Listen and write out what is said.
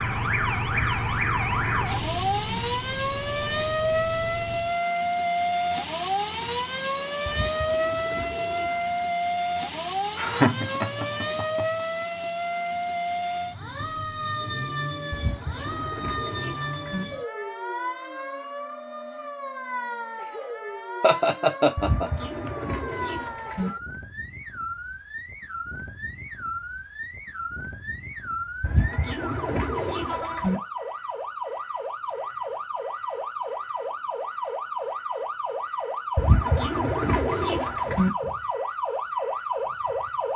(no speech)